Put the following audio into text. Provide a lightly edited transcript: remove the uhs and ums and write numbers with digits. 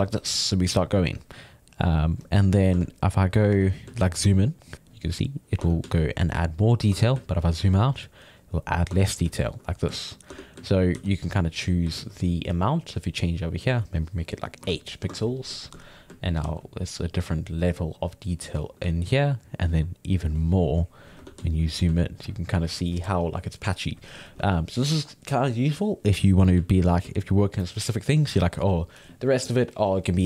like this. So we start going. And then if I go like zoom in, you can see it will go and add more detail. But if I zoom out, it will add less detail like this. So you can kind of choose the amount. If you change over here, maybe make it like 8 pixels. And now there's a different level of detail in here. And then even more when you zoom in, you can kind of see how like it's patchy. So this is kind of useful if you want to be like, if you're working on specific things, you're like, oh, the rest of it, oh, it can be